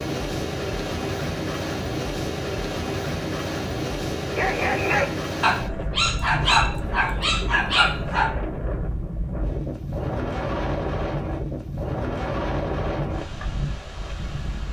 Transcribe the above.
(no speech)